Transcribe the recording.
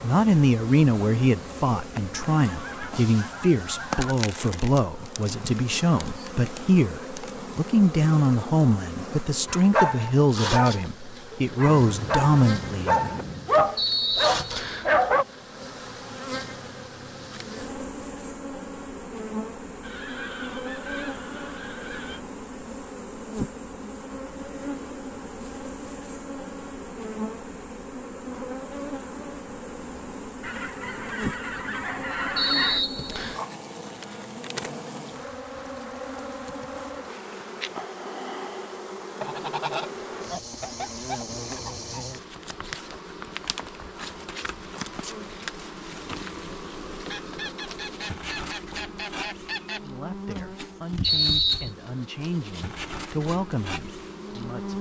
Not in the arena where he had fought and triumphed, giving fierce blow for blow, was it to be shown, but here, looking down on the homeland with the strength of the hills about him, it rose dominantly. Left there, unchanged and unchanging, to welcome him. Let's